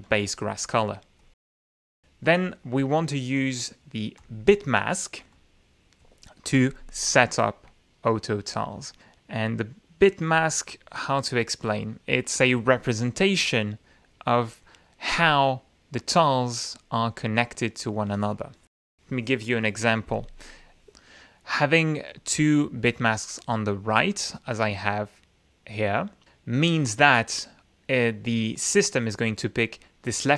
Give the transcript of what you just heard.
base grass color. Then we want to use the bit mask to set up auto tiles. And the bit mask, how to explain? It's a representation of how the tiles are connected to one another. Let me give you an example. Having two bit masks on the right, as I have here, means that the system is going to pick this left